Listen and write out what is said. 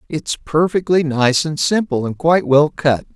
It's perfectly nice and simple and quite well cut.